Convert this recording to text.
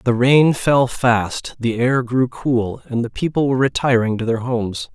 The rain fell fast, the air grew cool, and the people were retiring to their homes.